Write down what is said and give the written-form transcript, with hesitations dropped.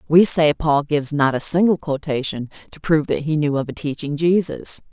We say Paul gives not a single quotation to prove that he knew of a teaching Jesus.